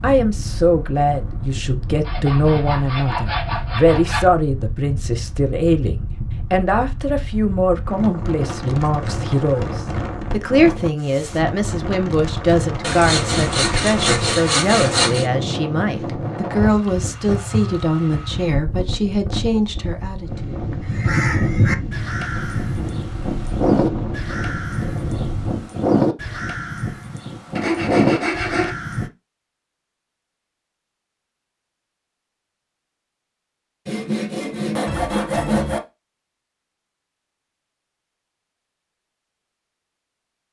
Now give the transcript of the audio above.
I am so glad you should get to know one another. Very sorry the prince is still ailing. And after a few more commonplace remarks, he rose. The clear thing is that Mrs. Wimbush doesn't guard such a treasure so jealously as she might. The girl was still seated on the chair, but she had changed her attitude.